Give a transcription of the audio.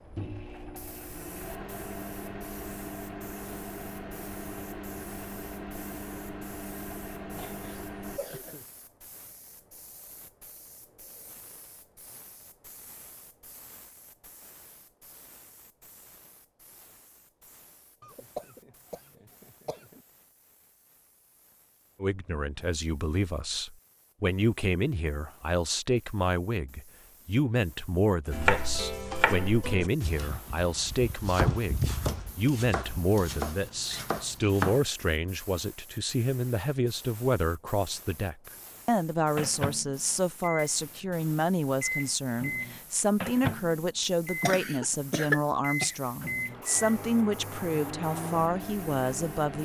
Ignorant as you believe us. When you came in here, I'll stake my wig. You meant more than this. When you came in here, I'll stake my wig. You meant more than this. Still more strange was it to see him in the heaviest of weather cross the deck. End of our resources, so far as securing money was concerned, something occurred which showed the greatness of General Armstrong, something which proved how far he was above the